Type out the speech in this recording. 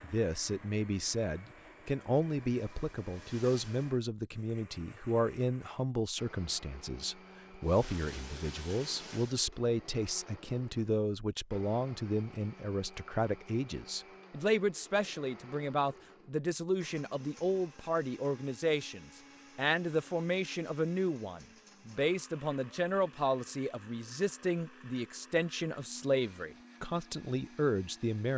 This, it may be said, can only be applicable to those members of the community who are in humble circumstances. Wealthier individuals will display tastes akin to those which belong to them in aristocratic ages. It labored specially to bring about the dissolution of the old party organizations and the formation of a new one, based upon the general policy of resisting the extension of slavery. Constantly urged the American